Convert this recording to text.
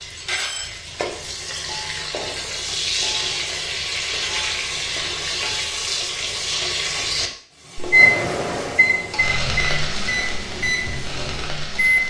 (no speech)